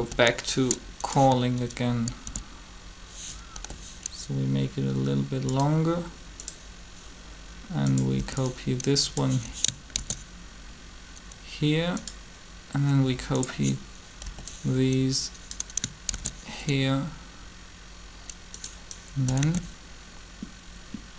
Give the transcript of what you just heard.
back to calling again. So we make it a little bit longer and we copy this one here, and then we copy these here, and then